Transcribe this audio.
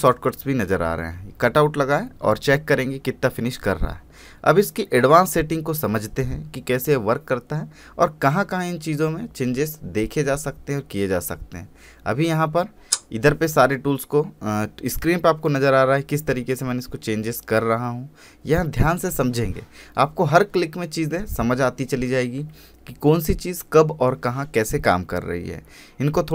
Shortcuts भी नज़र आ रहे हैं। कटआउट लगाएं और चेक करेंगे कितना फिनिश कर रहा है। अब इसकी एडवांस सेटिंग को समझते हैं कि कैसे वर्क करता है और कहाँ कहाँ इन चीज़ों में चेंजेस देखे जा सकते हैं और किए जा सकते हैं। अभी यहाँ पर इधर पे सारे टूल्स को स्क्रीन पे आपको नज़र आ रहा है किस तरीके से मैंने इसको चेंजेस कर रहा हूँ। यहाँ ध्यान से समझेंगे, आपको हर क्लिक में चीज़ें समझ आती चली जाएगी कि कौन सी चीज़ कब और कहाँ कैसे काम कर रही है। इनको